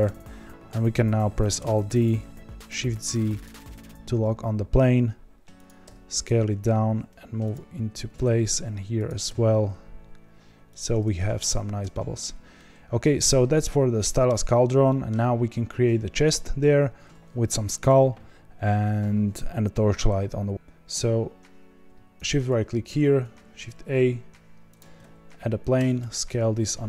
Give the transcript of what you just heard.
And we can now press Alt-D, Shift-Z to lock on the plane, scale it down and move into place, and here as well. So we have some nice bubbles. Okay, so that's for the Stylus Cauldron, and now we can create a chest there with some skull and a torchlight on the wall. So Shift right click here, Shift A, add a plane, scale this on